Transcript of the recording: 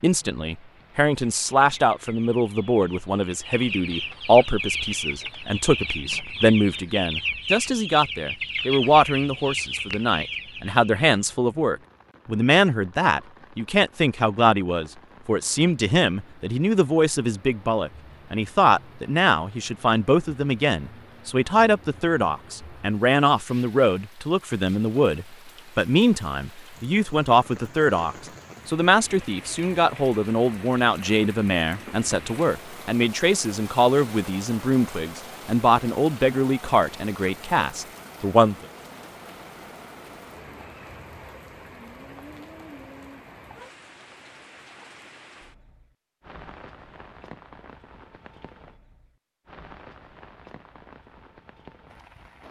Instantly, Harrington slashed out from the middle of the board with one of his heavy-duty, all-purpose pieces and took a piece, then moved again. Just as he got there, they were watering the horses for the night and had their hands full of work. When the man heard that, you can't think how glad he was, for it seemed to him that he knew the voice of his big bullock, and he thought that now he should find both of them again. So he tied up the third ox and ran off from the road to look for them in the wood. But meantime, the youth went off with the third ox. So the master thief soon got hold of an old worn-out jade of a mare and set to work, and made traces and collar of withies and broom twigs, and bought an old beggarly cart and a great cask, for one thing.